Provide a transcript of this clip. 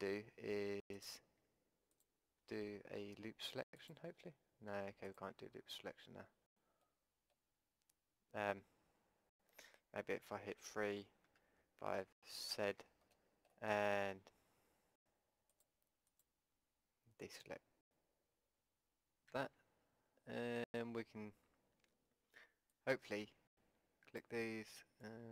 do is do a loop selection, hopefully. No, okay, we can't do loop selection now. Maybe if I hit 3, if I've said and deselect that, and we can hopefully click these.